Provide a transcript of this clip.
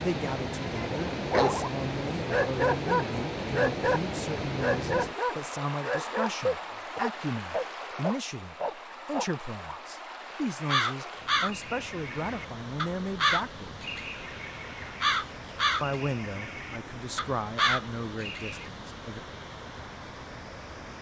They gathered together, they solemnly and reverently wait and repeat certain noises that sound like discretion, acumen, initiative, enterprise. These noises are especially gratifying when they are made backward. By window, I could descry, at no great distance,